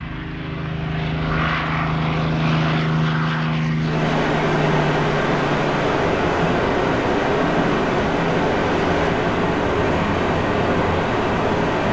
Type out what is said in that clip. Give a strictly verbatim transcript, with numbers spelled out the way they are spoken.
(no speech)